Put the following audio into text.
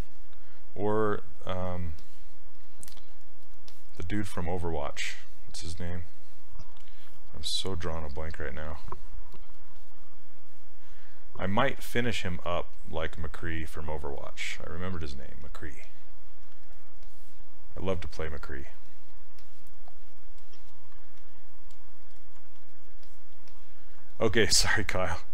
or the dude from Overwatch. What's his name? I'm so drawing a blank right now. I might finish him up like McCree from Overwatch. I remembered his name, McCree. I love to play McCree. Okay, sorry Kyle.